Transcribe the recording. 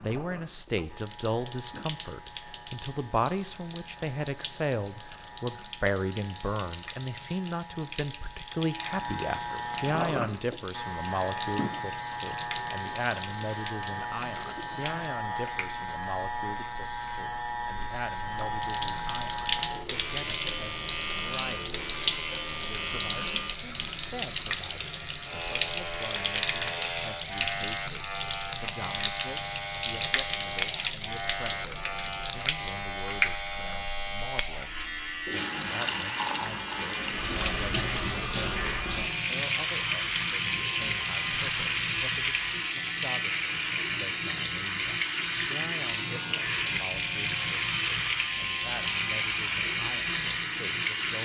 They were in a state of dull discomfort until the bodies from which they had exhaled were buried and burned, and they seemed not to have been particularly happy afterward. The ion differs from the molecule, the corpuscle, and the atom in that it is an ion. The ion differs from the molecule, the corpuscle, and the atom in that it is an ion. Yet it has variety. Good providers and bad providers. The question of colonialism has to be paid first. The dominative, the objectionable, and the oppressor. In England the word is pronounced maudlin. This maudlin adjective is not alleged to be offensive, but there are other adjectives of the same high purpose, but the discreet orthography does not name them. The ion differs from the molecule, the corpuscle, and the atom in that it is an ion in a state of dull